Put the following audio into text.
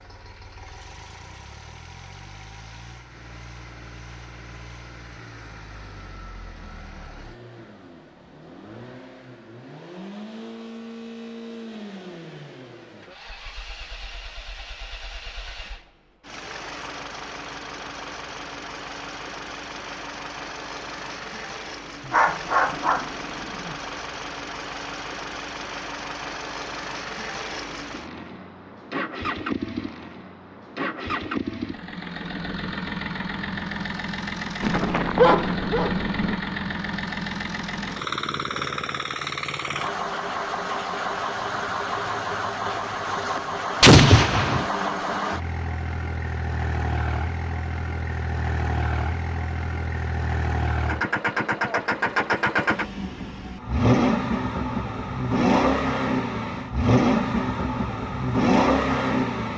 (no speech)